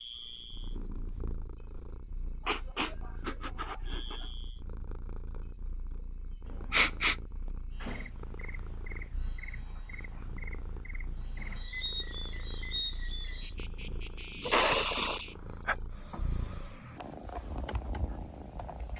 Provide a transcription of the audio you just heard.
(no speech)